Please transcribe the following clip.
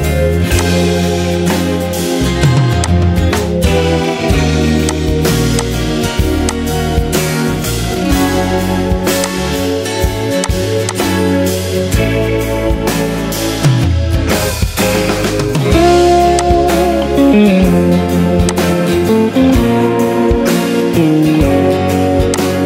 (no speech)